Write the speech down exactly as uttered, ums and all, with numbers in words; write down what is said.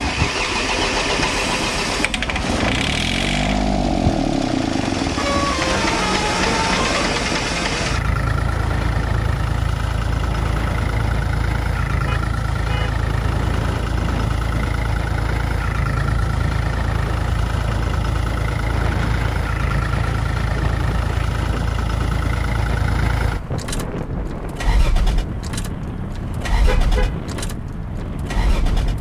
(no speech)